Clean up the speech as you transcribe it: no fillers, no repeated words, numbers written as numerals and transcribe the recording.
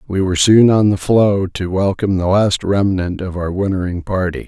We were soon on the floe to welcome the last remnant of our wintering party.